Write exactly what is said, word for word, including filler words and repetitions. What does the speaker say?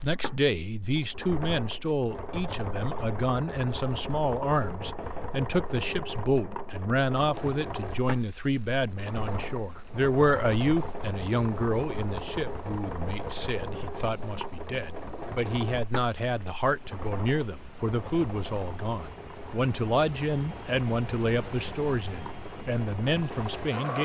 Next day these two men stole each of them a gun and some small arms, and took the ship's boat and ran off with it to join the three bad men on shore. There were a youth and a young girl in the ship who the mate said he thought must be dead, but he had not had the heart to go near them, for the food was all gone, one to lodge in and one to lay up the stores in, and the men from Spain gave